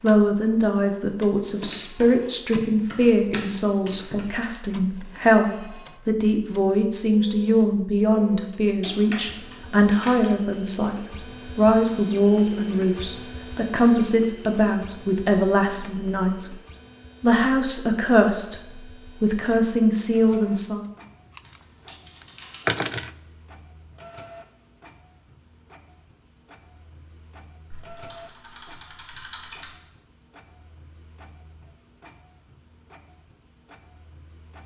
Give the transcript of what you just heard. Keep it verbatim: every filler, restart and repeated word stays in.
Lower than dive the thoughts of spirit-stricken fear in souls forecasting hell. The deep void seems to yawn beyond fear's reach, and higher than sight rise the walls and roofs that compass it about with everlasting night. The house accursed, with cursing sealed and signed.